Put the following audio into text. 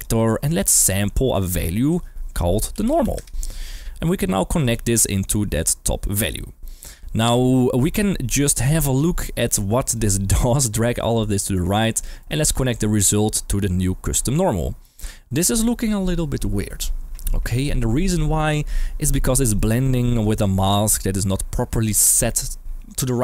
vector and let's sample a value called the normal. And we can now connect this into that top value. Now we can just have a look at what this does, drag all of this to the right, and let's connect the result to the new custom normal. This is looking a little bit weird. Okay, and the reason why is because it's blending with a mask that is not properly set to the right.